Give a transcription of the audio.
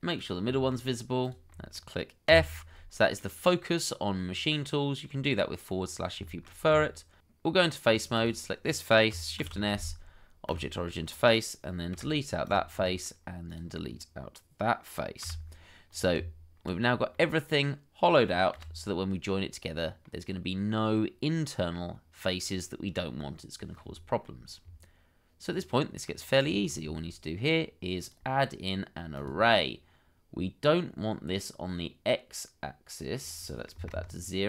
make sure the middle one's visible. Let's click F. So that is the focus on machine tools. You can do that with / if you prefer it. We'll go into face mode, select this face, Shift and S, object origin to face, and then delete out that face, and then delete out that face. So we've now got everything hollowed out so that when we join it together, there's going to be no internal faces that we don't want. It's going to cause problems. So at this point, this gets fairly easy. All we need to do here is add in an array. We don't want this on the X-axis, so let's put that to 0.